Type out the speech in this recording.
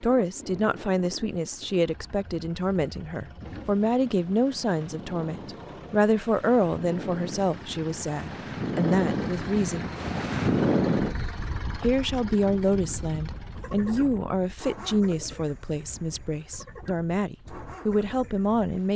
Doris did not find the sweetness she had expected in tormenting her, for Maddie gave no signs of torment. Rather for Earl than for herself she was sad, and that with reason. Here shall be our Lotus Land, and you are a fit genius for the place, Miss Brace, or Maddie, who would help him on and make